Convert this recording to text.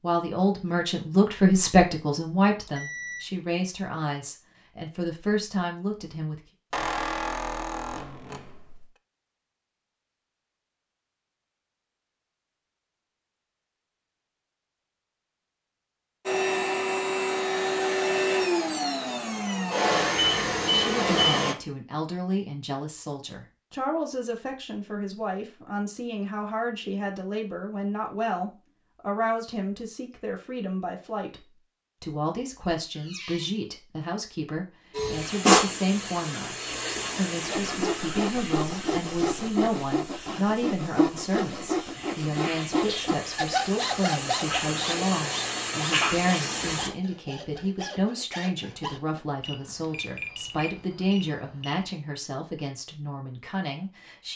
While the old merchant looked for his spectacles and wiped them, she raised her eyes, and for the first time looked at him with to an elderly and jealous soldier. Charles's affection for his wife, on seeing how hard she had to labor when not well, aroused him to seek their freedom by flight. To all these questions Brigitte, the housekeeper, answered with the same formula. Her mistress was keeping her room and would see no one, not even her own servants. The young man's footsteps were still firm as he trudged along, and his bearing seemed to indicate that he was no stranger to the rough life of a soldier. In spite of the danger of matching herself against Norman Cunning, she